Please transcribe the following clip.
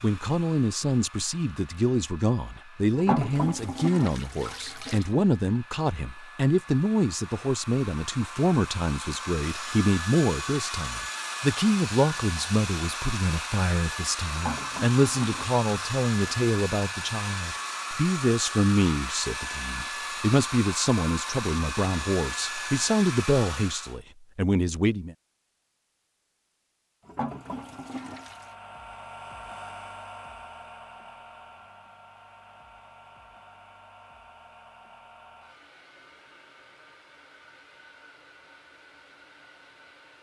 When Connell and his sons perceived that the gillies were gone, they laid hands again on the horse, and one of them caught him. And if the noise that the horse made on the 2 former times was great, he made more this time. The King of Lochlin's mother was putting on a fire at this time, and listened to Connell telling the tale about the child. "Be this from me," said the king. "It must be that someone is troubling my brown horse." He sounded the bell hastily, and when his weighty man